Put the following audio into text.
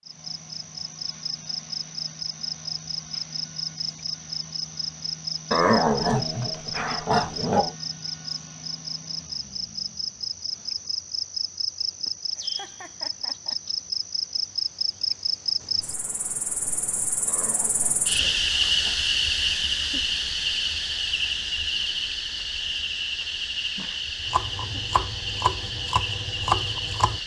(no speech)